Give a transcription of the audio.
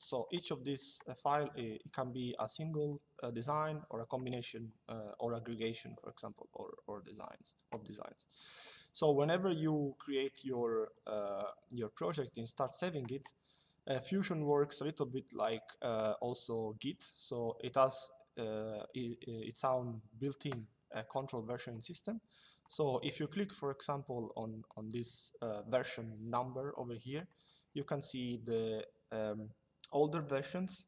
So each of these files, it can be a single design or a combination or aggregation, for example, or designs. So whenever you create your project and start saving it, Fusion works a little bit like also Git. So it has its own built-in control version system. So if you click, for example, on this version number over here, you can see the older versions